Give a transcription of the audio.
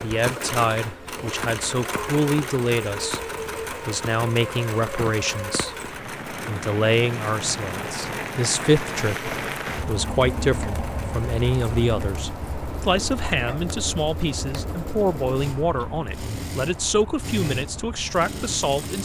The ebb tide, which had so cruelly delayed us, was now making reparations and delaying our sails. This 5th trip was quite different from any of the others. Slice of ham into small pieces and pour boiling water on it. Let it soak a few minutes to extract the salt and